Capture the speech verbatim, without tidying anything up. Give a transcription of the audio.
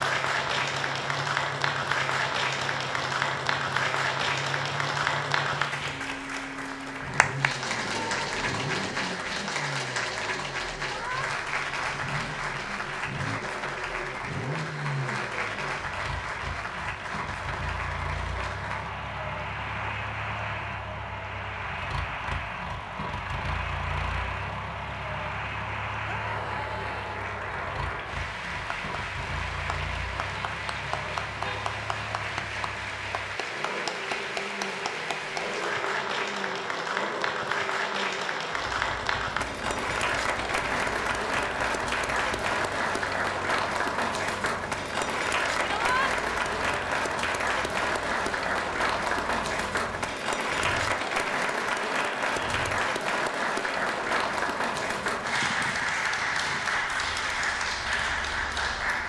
(no speech)